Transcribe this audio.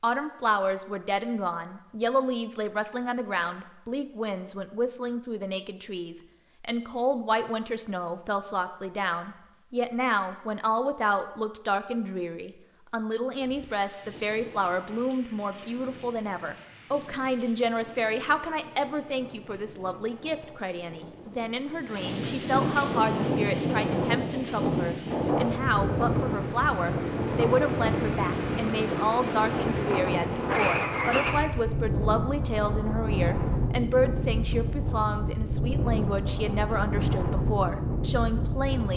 Autumn flowers were dead and gone, yellow leaves lay rustling on the ground, bleak winds went whistling through the naked trees, and cold white winter snow fell softly down. Yet now, when all without looked dark and dreary, on little Annie's breast the fairy flower bloomed more beautiful than ever. "Oh, kind and generous fairy, how can I ever thank you for this lovely gift?" cried Annie. Then in her dream she felt how hard the spirits tried to tempt and trouble her, and how, but for her flower, they would have led her back and made all dark and dreary as before. Butterflies whispered lovely tales in her ear, and birds sang cheerful songs in a sweet language she had never understood before, showing plainly